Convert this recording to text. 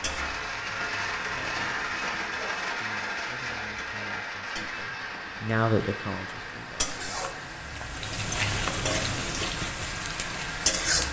Now that the college is